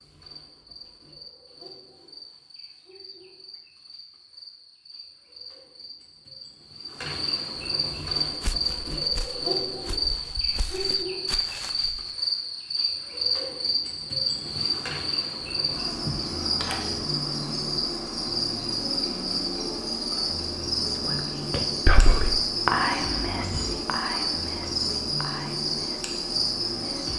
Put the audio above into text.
(no speech)